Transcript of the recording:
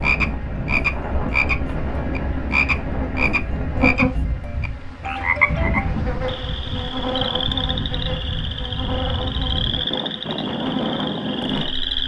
(no speech)